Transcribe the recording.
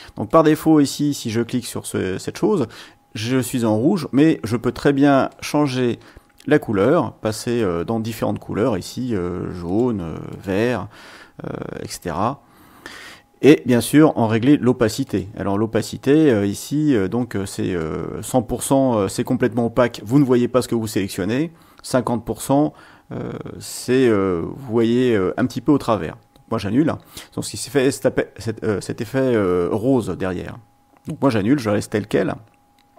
Donc par défaut ici, si je clique sur cette chose, je suis en rouge, mais je peux très bien changer la couleur, passer dans différentes couleurs, ici jaune, vert, etc. Et bien sûr en régler l'opacité. Alors l'opacité ici, donc c'est 100%, c'est complètement opaque, vous ne voyez pas ce que vous sélectionnez, 50%, c'est vous voyez un petit peu au travers. Donc moi j'annule, donc ce qui fait cet effet rose derrière. Donc moi j'annule, je reste tel quel.